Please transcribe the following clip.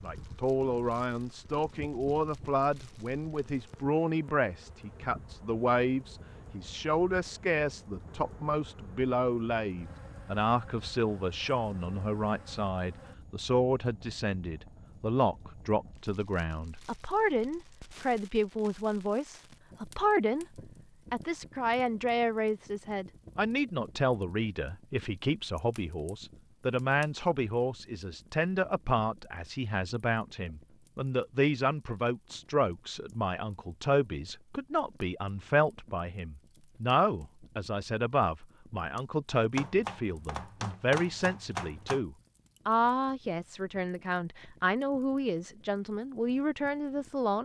like tall Orion stalking o'er the flood, when with his brawny breast he cuts the waves, his shoulder scarce the topmost billow laved. An arc of silver shone on her right side, the sword had descended, the lock dropped to the ground. "A pardon!" cried the people with one voice. "A pardon!" At this cry Andrea raised his head. I need not tell the reader, if he keeps a hobby horse, that a man's hobby horse is as tender a part as he has about him, and that these unprovoked strokes at my Uncle Toby's could not be unfelt by him. No, as I said above, my Uncle Toby did feel them, and very sensibly too. "Ah, yes," returned the Count, "I know who he is. Gentlemen, will you return to the salon?